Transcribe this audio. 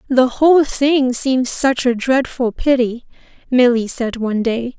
"The whole thing seems such a dreadful pity," Milly said one day.